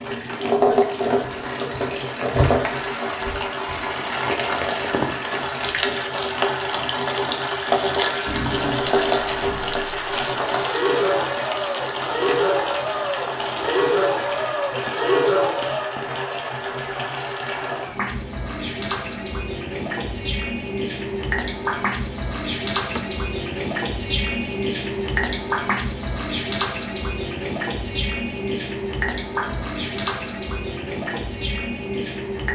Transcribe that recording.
(no speech)